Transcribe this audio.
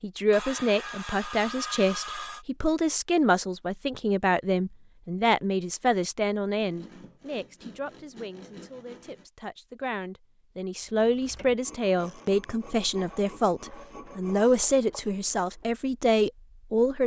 He drew up his neck and puffed out his chest. He pulled his skin muscles by thinking about them, and that made his feathers stand on end. Next he dropped his wings until their tips touched the ground. Then he slowly spread his tail, made confession of their fault, and Lois said it to herself every day all her